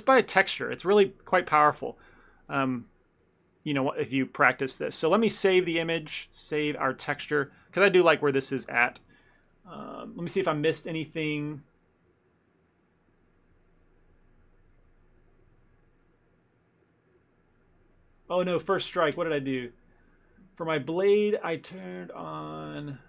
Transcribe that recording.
by a texture. It's really quite powerful, you know, if you practice this. So let me save the image, save our texture, because I do like where this is at. Let me see if I missed anything. Oh no, first strike, what did I do? For my blade, I turned on